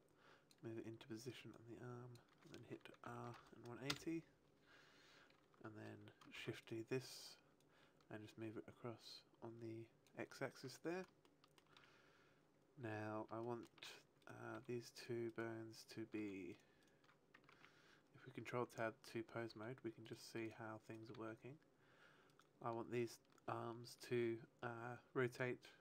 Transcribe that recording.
Move it into position on the arm, and then hit R and 180, and then Shift D this, and just move it across on the X-axis there. Now I want these two bones to be, if we Control Tab to pose mode, we can just see how things are working. I want these arms to rotate